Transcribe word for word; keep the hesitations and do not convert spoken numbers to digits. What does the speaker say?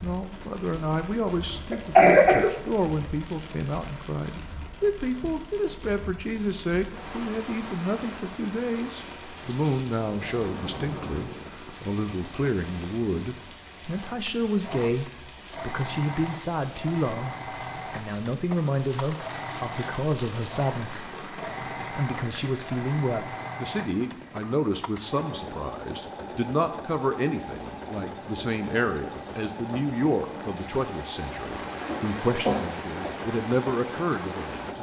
No, Mother and I, we always stick before the church door when people came out and cried, "Good people, get us bread for Jesus' sake. We had eaten nothing for two days." The moon now showed distinctly, a little clearing the wood. Natasha was gay because she had been sad too long, and now nothing reminded her of the cause of her sadness, and because she was feeling well. The city, I noticed with some surprise, did not cover anything like the same area as the New York of the twentieth century. Unquestionably, it had never occurred to them